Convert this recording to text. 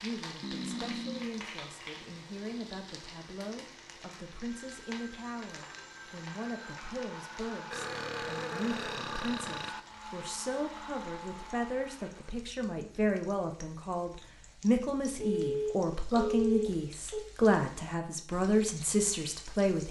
You would have been specially interested in hearing about the tableau of the princes in the tower when one of the pillars burst, and the princes were so covered with feathers that the picture might very well have been called Michaelmas Eve, or Plucking the Geese, glad to have his brothers and sisters to play with